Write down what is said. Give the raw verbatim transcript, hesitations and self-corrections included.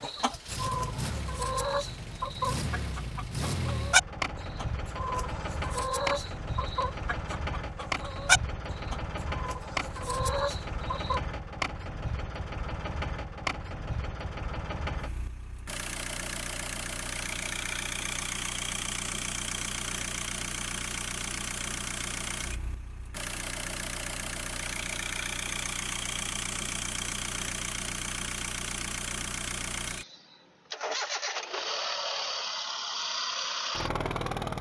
(no speech)